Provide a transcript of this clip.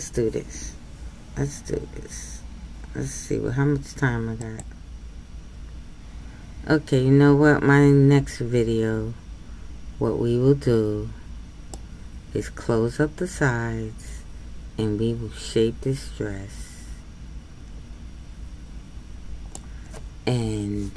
Let's do this. Let's do this. Let's see how much time I got. Okay, you know what? My next video, what we will do is close up the sides and we will shape this dress. And